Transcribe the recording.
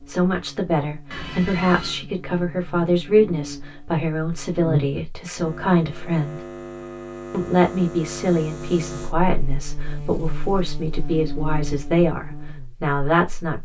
So much the better, and perhaps she could cover her father's rudeness by her own civility to so kind a friend. They won't let me be silly in peace and quietness, but will force me to be as wise as they are. Now that's not